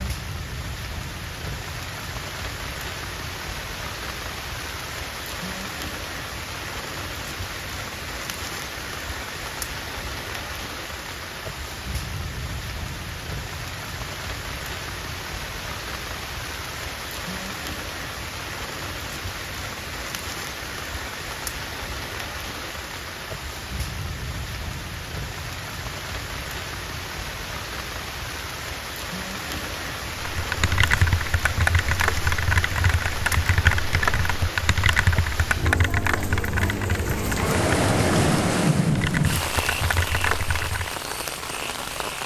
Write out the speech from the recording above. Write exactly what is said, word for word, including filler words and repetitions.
(no speech)